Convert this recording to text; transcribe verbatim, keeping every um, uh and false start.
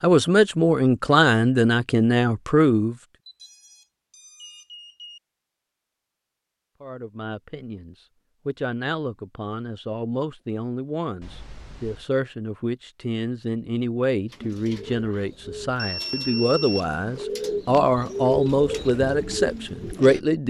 I was much more inclined than I can now prove part of my opinions, which I now look upon as almost the only ones, the assertion of which tends in any way to regenerate society. To do otherwise are, almost without exception, greatly